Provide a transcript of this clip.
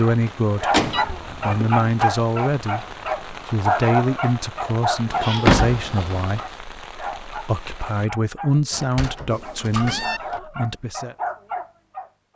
any good when the mind is already, through the daily intercourse and conversation of life, occupied with unsound doctrines and beset